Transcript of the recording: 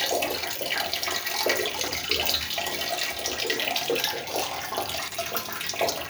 (no speech)